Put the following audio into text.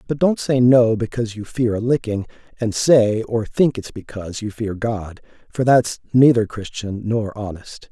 But don't say no because you fear a licking, and say or think it's because you fear God, for that's neither Christian nor honest.